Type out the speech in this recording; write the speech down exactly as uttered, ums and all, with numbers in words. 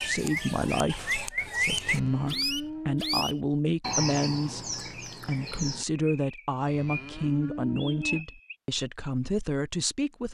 saved my life, said King Mark, and I will make amends, and consider that I am a king anointed. I should come thither to speak with